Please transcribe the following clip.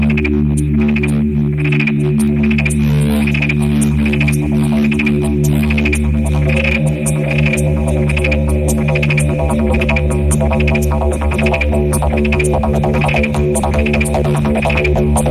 (no speech)